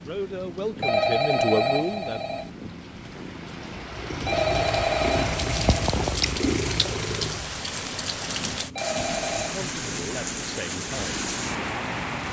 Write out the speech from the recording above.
Rhoda welcomed him into a room that... comfortable at the same time.